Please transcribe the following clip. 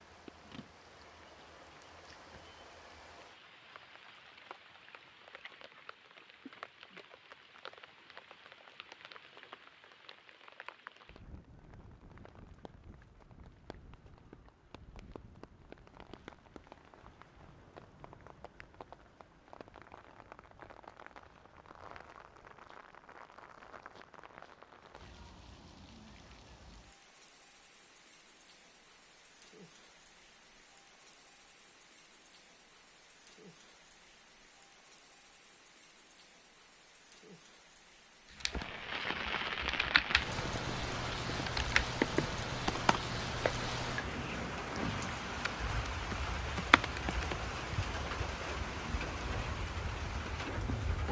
(no speech)